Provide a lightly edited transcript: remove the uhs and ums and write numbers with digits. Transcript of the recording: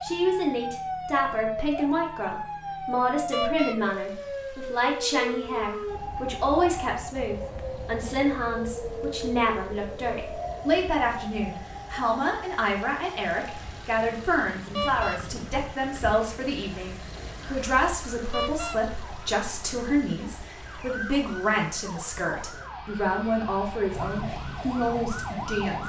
She was a neat, dapper pink and white girl, modest and prim in manner, with light shiny hair, which always kept smooth, and slim hands, which never looked dirty. Late that afternoon, Helma and Ivra and Eric gathered ferns and flowers to deck themselves for the evening. Her dress was a purple slip just to her knees, with a big rent in the skirt. The round one all for his own. He almost danced